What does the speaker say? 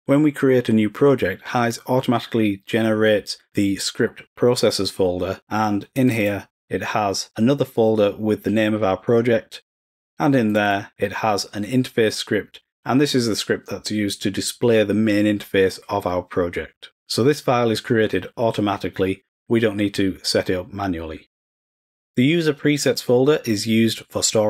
When we create a new project, Hyze automatically generates the script processes folder, and in here it has another folder with the name of our project, and in there it has an interface script, and this is the script that's used to display the main interface of our project. So this file is created automatically, we don't need to set it up manually. The user presets folder is used for storing